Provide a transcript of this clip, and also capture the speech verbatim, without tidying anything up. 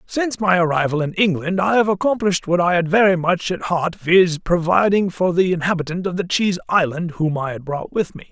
Since my arrival in England, I have accomplished what I had very much at heart, viz. Providing for the inhabitant of the Cheese Island whom I had brought with me.